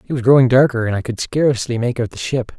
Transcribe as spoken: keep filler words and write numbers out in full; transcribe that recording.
It was growing darker and I could scarcely make out the ship.